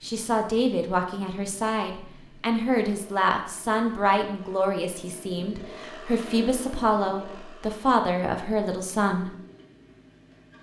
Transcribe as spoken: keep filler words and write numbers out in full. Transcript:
She saw David walking at her side, and heard his laugh, sun-bright and glorious he seemed, heard Phoebus Apollo, the father of her little son.